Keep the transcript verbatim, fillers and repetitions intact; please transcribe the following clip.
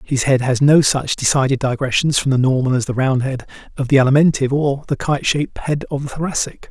His head has no such decided digressions from the normal as the round head of the Alimentive or the kite-shaped head of the Thoracic.